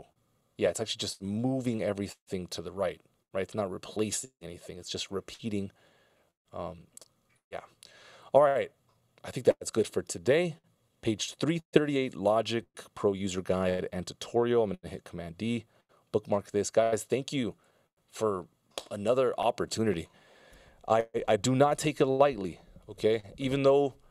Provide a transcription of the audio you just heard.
Yeah, it's actually just moving everything to the right, right? It's not replacing anything. It's just repeating. Yeah. All right. I think that's good for today. Page 338, Logic Pro User Guide and Tutorial. I'm going to hit Command D, bookmark this. Guys, thank you for another opportunity. I do not take it lightly, okay? Even though